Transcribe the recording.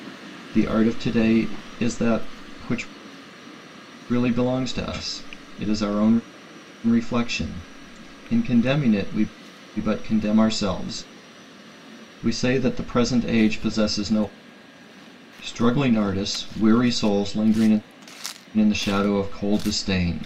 The art of today is that which really belongs to us. It is our own reflection. In condemning it, we but condemn ourselves. We say that the present age possesses no struggling artists, weary souls lingering in the shadow of cold disdain.